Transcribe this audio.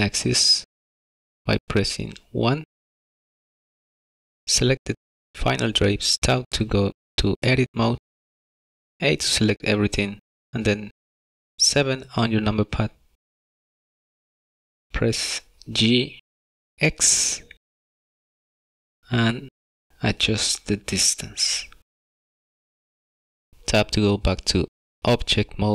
axis by pressing 1. Select the final drive style to go to edit mode. 8 to select everything, and then 7 on your number pad. Press G, X, and adjust the distance. Tap to go back to object mode.